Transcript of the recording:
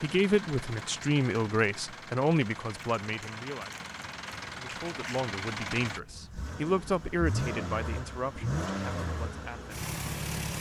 He gave it with an extreme ill grace, and only because blood made him realize it. To hold it longer would be dangerous. He looked up irritated by the interruption which happened blood's advent.